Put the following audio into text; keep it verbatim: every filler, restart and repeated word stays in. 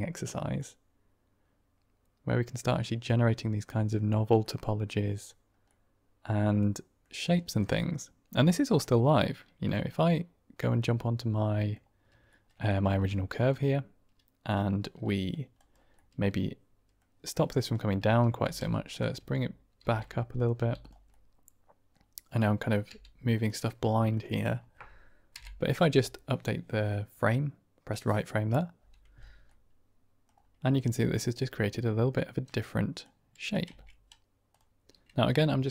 exercise where we can start actually generating these kinds of novel topologies and shapes and things. And this is all still live. You know, if I go and jump onto my uh, my original curve here, and we maybe stop this from coming down quite so much, so let's bring it back up a little bit. And now I'm kind of moving stuff blind here. But if I just update the frame, press right frame there, and you can see that this has just created a little bit of a different shape. Now again, I'm just